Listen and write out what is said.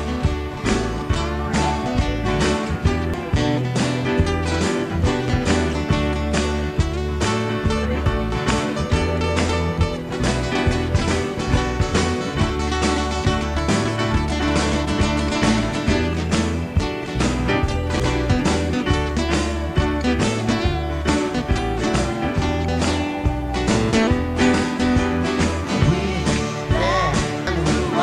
(no speech)